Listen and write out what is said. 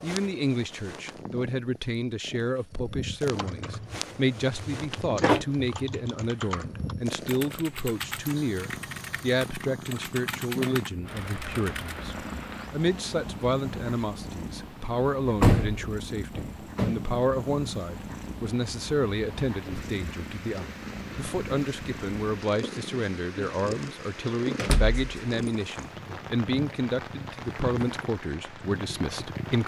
Even the English Church, though it had retained a share of popish ceremonies, may justly be thought too naked and unadorned, and still to approach too near the abstract and spiritual religion of the Puritans. Amidst such violent animosities, power alone could ensure safety, and the power of one side was necessarily attended with danger to the other. The foot under Skippon were obliged to surrender their arms, artillery, baggage, and ammunition, and being conducted to the Parliament's quarters, were dismissed. In